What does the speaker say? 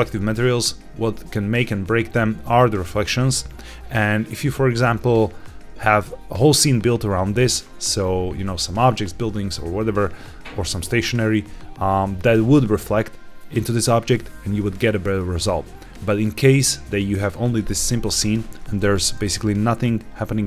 reflective materials, what can make and break them are the reflections. And if you, for example, have a whole scene built around this, so you know, some objects, buildings or whatever, or some stationery that would reflect into this object, and you would get a better result. But in case that you have only this simple scene and there's basically nothing happening